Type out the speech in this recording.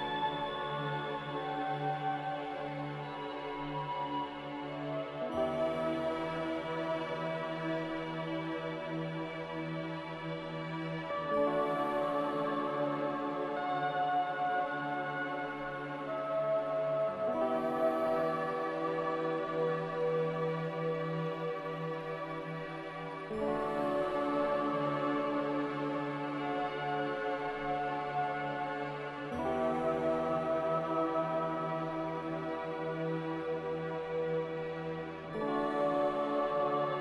(no speech)